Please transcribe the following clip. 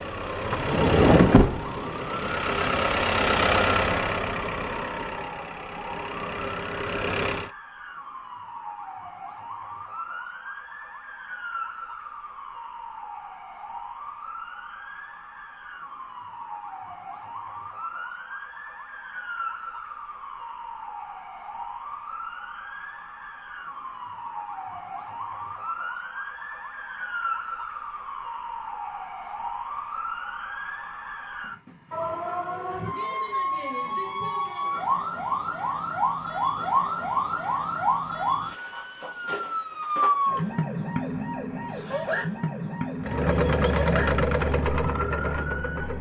(no speech)